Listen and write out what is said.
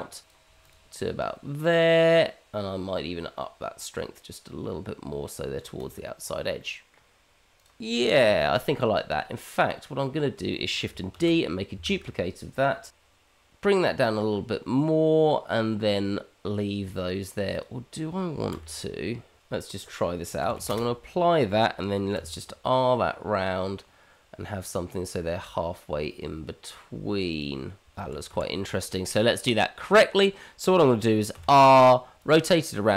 to about there, and I might even up that strength just a little bit more so they're towards the outside edge. Yeah, I think I like that. In fact, what I'm going to do is Shift and D and make a duplicate of that, bring that down a little bit more, and then leave those there. Or do I want to? Let's just try this out. So I'm going to apply that, and then let's just R that round and have something so they're halfway in between. That looks quite interesting. So let's do that correctly. So what I'm going to do is R, rotate it around